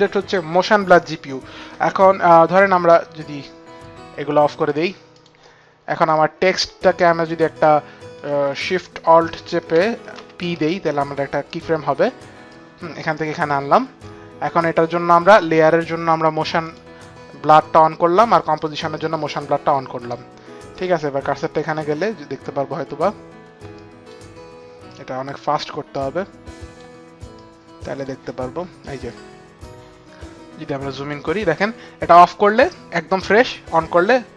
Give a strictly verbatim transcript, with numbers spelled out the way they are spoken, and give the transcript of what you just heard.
এটা হচ্ছে motion blast GPU. এখন ধরেন আমরা যদি এগুলো অফ করে দেই, এখন আমার টেক্সটটাকে আমরা যদি একটা শিফট অল্ট চেপে পি দেই তাহলে আমাদের একটা কি ফ্রেম হবে, এখান থেকে এখানে আনলাম। এখন এটার জন্য আমরা লেয়ারের জন্য আমরা মোশন ব্লাডটা অন করলাম আর কম্পোজিশনের জন্য মোশন ব্লাডটা অন করলাম। ঠিক আছে, এবার কার্সারটা এখানে গেলে দেখতে পারবো হয়তোবা, এটা অনেক ফাস্ট করতে হবে তাহলে দেখতে পারবো। এই যে যদি আমরা জুম ইন করি দেখেন এটা অফ করলে একদম ফ্রেশ, অন করলে